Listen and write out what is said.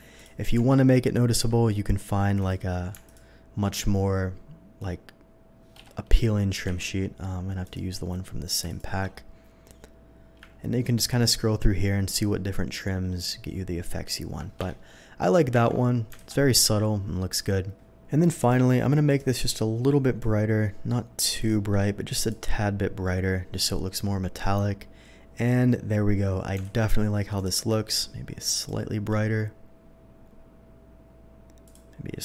If you want to make it noticeable, you can find like a much more like appealing trim sheet. I'm gonna have to use the one from the same pack. And then you can just kind of scroll through here and see what different trims get you the effects you want. But I like that one. It's very subtle and looks good. And then finally, I'm going to make this just a little bit brighter. Not too bright, but just a tad bit brighter, just so it looks more metallic. And there we go. I definitely like how this looks. Maybe a slightly brighter. Maybe a